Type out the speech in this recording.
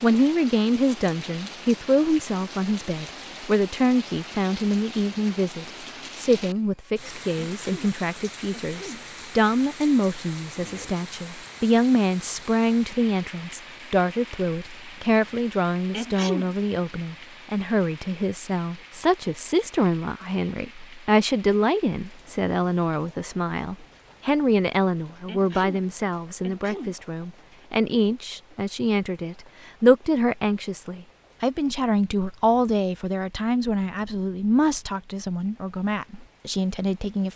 When he regained his dungeon, he threw himself on his bed, where the turnkey found him in the evening visit, sitting with fixed gaze and contracted features, dumb and motionless as a statue. The young man sprang to the entrance, darted through it, carefully drawing the stone over the opening, and hurried to his cell. "Such a sister-in-law, Henry, I should delight in," said Ellinora with a smile. Henry and Elinor were by themselves in the breakfast room, and each, as she entered it, looked at her anxiously. "I've been chattering to her all day, for there are times when I absolutely must talk to someone or go mad." She intended taking a